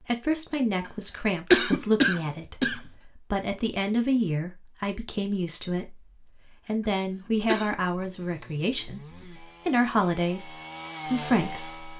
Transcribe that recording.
At first my neck was cramped with looking at it, but at the end of a year I became used to it. And then we have our hours of recreation, and our holidays, and Frank's.